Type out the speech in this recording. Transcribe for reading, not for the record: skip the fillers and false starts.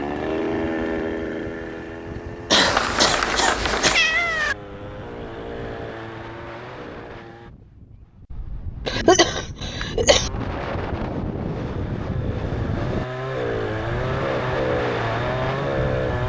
(no speech)